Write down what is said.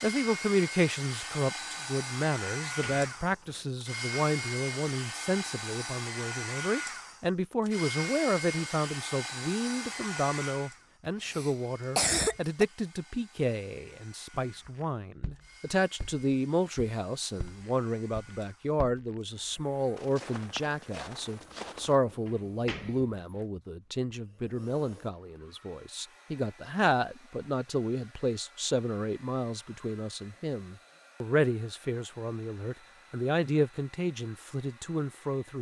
As evil communications corrupt good manners, the bad practices of the wine dealer won insensibly upon the worthy notary, and before he was aware of it, he found himself weaned from domino and sugar water, and addicted to piquet and spiced wine. Attached to the Moultrie house and wandering about the backyard, there was a small orphan jackass, a sorrowful little light blue mammal with a tinge of bitter melancholy in his voice. He got the hat, but not till we had placed 7 or 8 miles between us and him. Already his fears were on the alert, and the idea of contagion flitted to and fro through